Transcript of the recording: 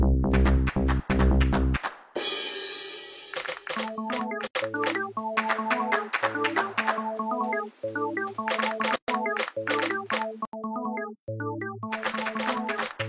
(no speech)